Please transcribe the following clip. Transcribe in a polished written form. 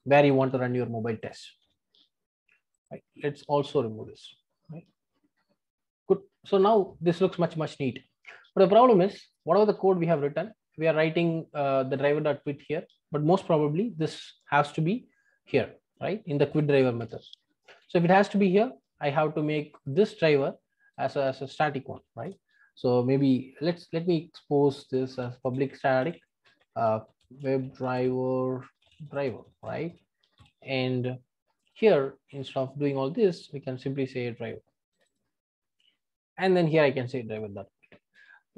where you want to run your mobile test. Right. Let's also remove this. Right. Good. So now this looks much neat. But the problem is, whatever the code we have written, we are writing the driver.quit here, but most probably this has to be here, right, in the quit driver method. So if it has to be here, I have to make this driver as a static one, right? So maybe let me expose this as public static web driver, right? And here, instead of doing all this, we can simply say driver. And then here I can say driver.quit.